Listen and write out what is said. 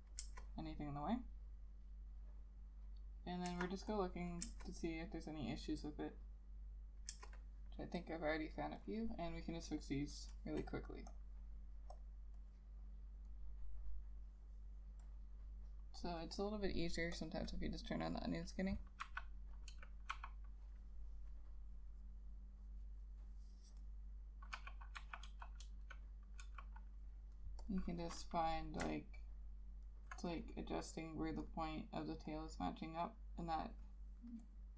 anything in the way. And then we're just go looking to see if there's any issues with it. Which I think I've already found a few, and we can just fix these really quickly. So it's a little bit easier sometimes if you just turn on the onion skinning. You can just find it's like adjusting where the point of the tail is matching up, and that